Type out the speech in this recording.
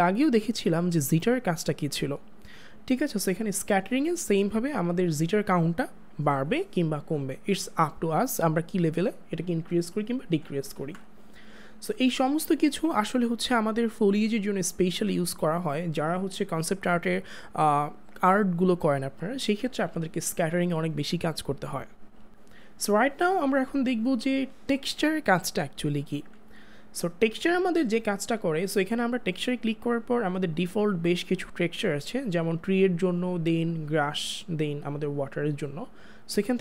আগেও দেখেছিলাম যে জিটার কাজটা কী ছিল, ঠিক আছে। সো এখানে স্ক্যাটারিংয়ে সেমভাবে আমাদের জিটার কাউন্টটা বাড়বে কিংবা কমবে, ইটস আপ টু আস আমরা কী লেভেলে এটাকে ইনক্রিজ করি কিংবা ডিক্রিজ করি। সো এই সমস্ত কিছু আসলে হচ্ছে আমাদের ফোলিয়েজের জন্য স্পেশালি ইউজ করা হয়। যারা হচ্ছে কনসেপ্ট আর্টের আর্টগুলো করেন আপনারা, সেই ক্ষেত্রে আপনাদেরকে স্ক্যাটারিংয়ে অনেক বেশি কাজ করতে হয়। সো রাইট নাও আমরা এখন দেখব যে টেক্সচারের কাজটা অ্যাকচুয়ালি কী। সো টেক্সচার আমাদের যে কাজটা করে, সো এখানে আমরা টেক্সচারে ক্লিক করার পর আমাদের ডিফল্ট বেশ কিছু টেক্সচার আছে, যেমন ট্রিয়ের জন্য, দেন গ্রাস, দেন আমাদের ওয়াটারের জন্য। সো এখান